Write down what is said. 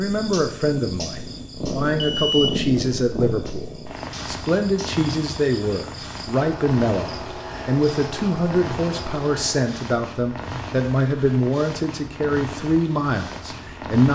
I remember a friend of mine buying a couple of cheeses at Liverpool. Splendid cheeses they were, ripe and mellow, and with a 200 horsepower scent about them that might have been warranted to carry 3 miles, and not